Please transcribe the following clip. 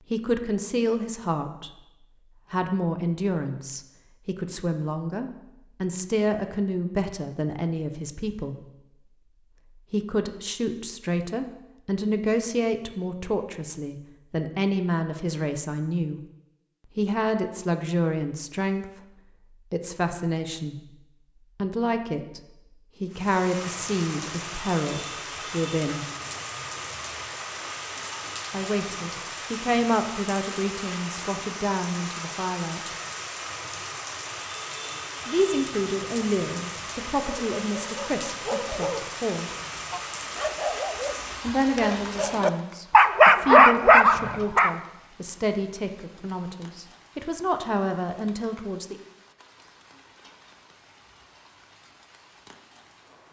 He could conceal his heart, had more endurance, he could swim longer, and steer a canoe better than any of his people. He could shoot straighter and negotiate more tortuously than any man of his race I knew. He had its luxuriant strength, its fascination, and like it, he carried the seed of peril within. I waited. He came up without a greeting and squatted down into the firelight. These included O'Leary, the property of Mr. Crisp of Port Hall. And then again there was a silence, a feeble crash of water, the steady tick of chronometers. It was not, however, until towards the